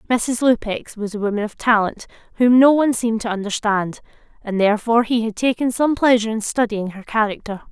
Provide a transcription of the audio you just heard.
Mrs. Lupex was a woman of talent whom no one seemed to understand, and therefore he had taken some pleasure in studying her character.